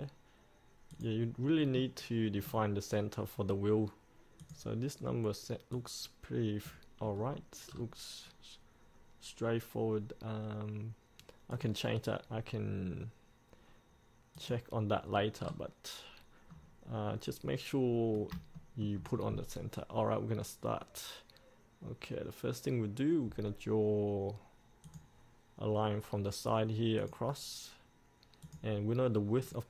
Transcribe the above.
Yeah, you really need to define the center for the wheel. So this number set looks pretty alright, looks straightforward. I can change that, I can check on that later, but just make sure you put on the center. Alright, we're gonna start. Okay, the first thing we do, we're gonna draw a line from the side here across, and we know the width of